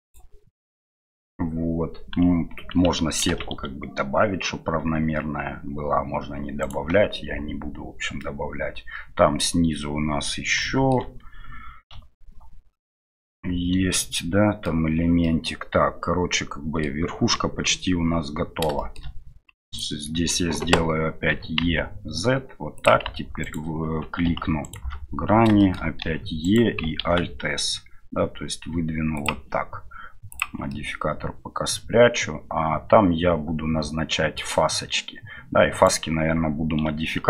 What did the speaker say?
Вот. Ну, тут можно сетку как бы добавить, чтобы равномерная была. Можно не добавлять. Я не буду, в общем, добавлять. Там снизу у нас еще есть, да, там элементик. Так, короче, как бы верхушка почти у нас готова. Здесь я сделаю опять EZ. Вот так. Теперь кликну грани. Опять E и Alt-S. Да, то есть выдвину вот так. Модификатор пока спрячу. А там я буду назначать фасочки. Да, и фаски, наверное, буду модификатор.